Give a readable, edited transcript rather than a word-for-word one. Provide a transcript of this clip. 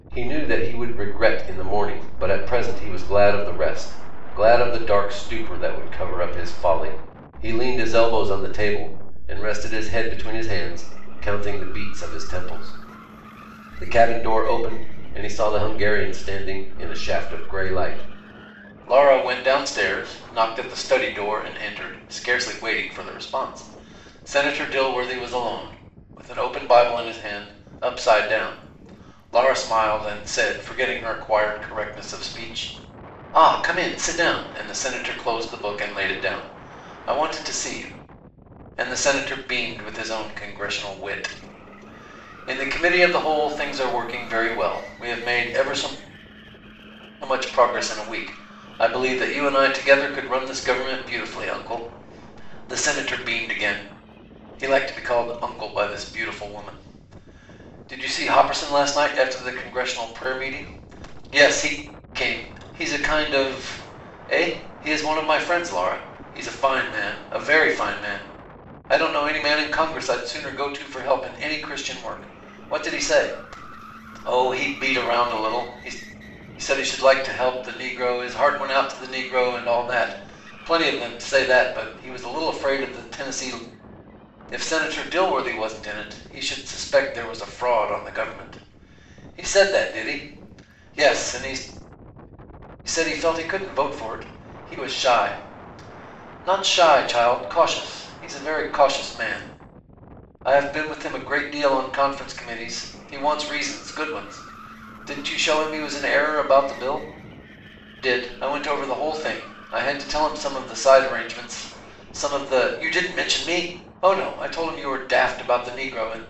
He knew that he would regret in the morning, but at present he was glad of the rest, glad of the dark stupor that would cover up his folly. He leaned his elbows on the table and rested his head between his hands, counting the beats of his temples. The cabin door opened, and he saw the Hungarian standing in a shaft of gray light. Lara went downstairs, knocked at the study door, and entered, scarcely waiting for the response. Senator Dilworthy was alone, with an open Bible in his hand, upside down. Lara smiled and said, forgetting her acquired correctness of speech, "Ah, come in, sit down," and the senator closed the book and laid it down. "I wanted to see you." And the senator beamed with his own congressional wit. "In the committee of the whole, things are working very well. We have made ever so much progress in a week. I believe that you and I together could run this government beautifully, Uncle." The senator beamed again. He liked to be called Uncle by this beautiful woman. "Did you see Hopperson last night after the congressional prayer meeting?" "Yes, he came. He's a kind of... He is one of my friends, Lara. He's a fine man, a very fine man. I don't know any man in Congress I'd sooner go to for help in any Christian work. What did he say?" "Oh, he beat around a little. He said he should like to help the Negro. His heart went out to the Negro and all that. Plenty of them say that, but he was a little afraid of the Tennessee... If Senator Dilworthy wasn't in it, he should suspect there was a fraud on the government." "He said that, did he?" "Yes, and he said he felt he couldn't vote for it. He was shy." "Not shy, child, cautious. He's a very cautious man. I have been with him a great deal on conference committees. He wants reasons, good ones. Didn't you show him he was in error about the bill?" "Did. I went over the whole thing. I had to tell him some of the side arrangements, some of the..." "You didn't mention me?" "Oh no, I told him you were daft about the Negro, and